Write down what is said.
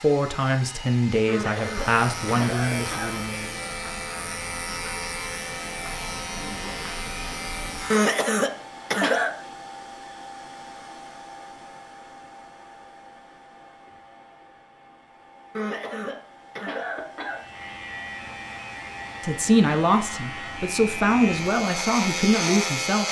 4 times 10 days I have passed wondering this wooden maze. Had seen I lost him, but so found as well I saw he could not lose himself.